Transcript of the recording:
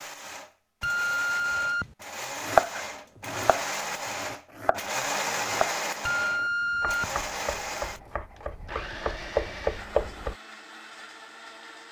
(no speech)